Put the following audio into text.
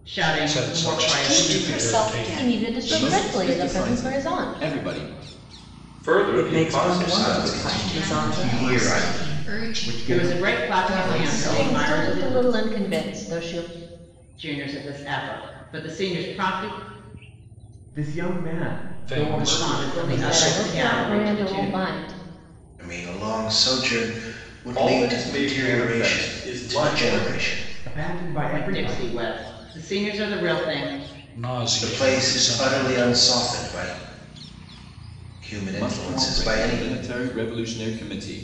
shouting, Keep yourself again. You needed to speak correctly in the presence where he's on. Everybody. Further, it makes one wonder the questions on here. There was a great clapping of hands for the admirers of the little unconvinced, though she juniors at this effort. But the seniors promptly. This young man. No one responded when they said Miranda won't mind. I mean, a long sojourn would lead to deterioration, one generation. Abandoned by every Dixie West. The seniors are the real thing. The place is utterly unsoftened by human influences by any military revolutionary committee.